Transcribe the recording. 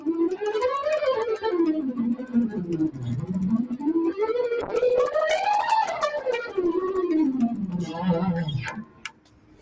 (no speech)